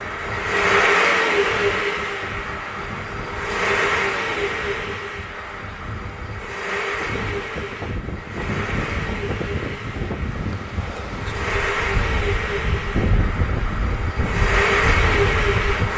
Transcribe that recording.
(no speech)